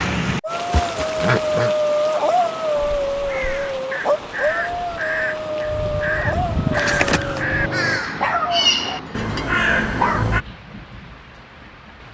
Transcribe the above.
(no speech)